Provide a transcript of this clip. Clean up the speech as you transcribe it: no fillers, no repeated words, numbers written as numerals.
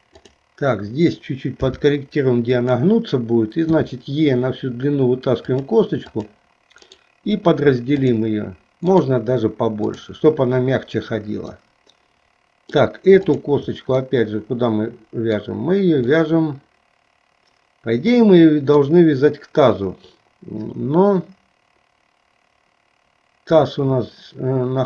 Так, здесь чуть-чуть подкорректируем, где она гнуться будет. И значит Е на всю длину вытаскиваем косточку и подразделим ее. Можно даже побольше, чтобы она мягче ходила. Так, эту косточку опять же куда мы вяжем? Мы ее вяжем, по идее мы ее должны вязать к тазу. Но таз у нас